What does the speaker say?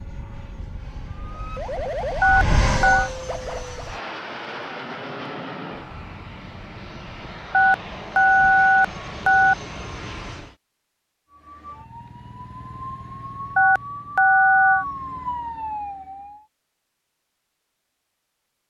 (no speech)